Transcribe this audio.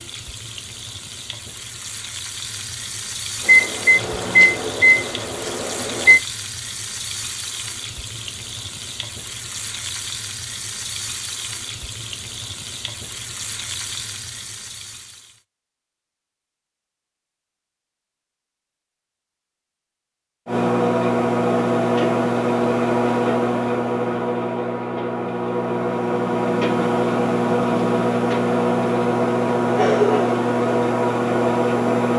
(no speech)